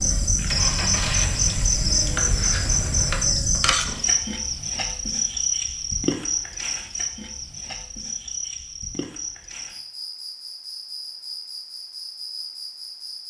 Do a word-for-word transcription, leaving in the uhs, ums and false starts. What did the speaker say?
(no speech)